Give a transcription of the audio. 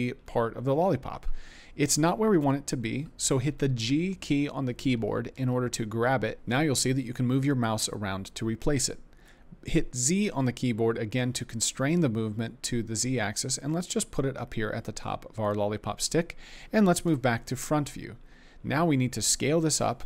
part of the lollipop. It's not where we want it to be, so hit the G key on the keyboard in order to grab it. Now you'll see that you can move your mouse around to replace it. Hit Z on the keyboard again to constrain the movement to the Z axis, and let's just put it up here at the top of our lollipop stick, and let's move back to front view. Now we need to scale this up